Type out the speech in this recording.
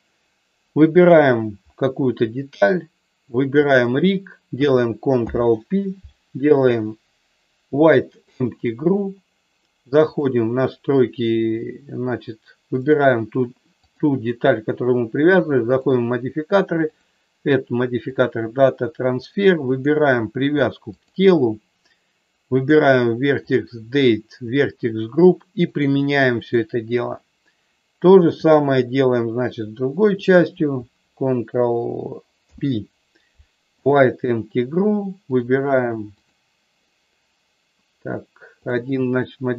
Выбираем какую-то деталь, выбираем rig, делаем Ctrl-P, делаем White Empty Groove, заходим в настройки, значит, выбираем ту деталь, которую мы привязывали, заходим в модификаторы, это модификатор Data Transfer, выбираем привязку к телу, выбираем Vertex Date, Vertex Group и применяем все это дело. То же самое делаем, значит, с другой частью. Ctrl-P, White Empty Groove, выбираем, так, один, значит,